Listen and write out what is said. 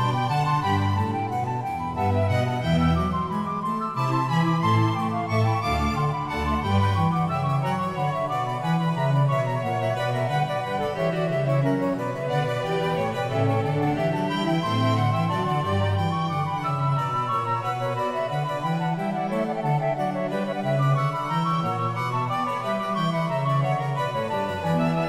(no speech)